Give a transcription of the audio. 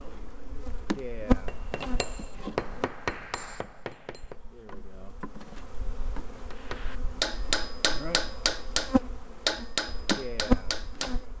Yeah. There we go. All right. Yeah.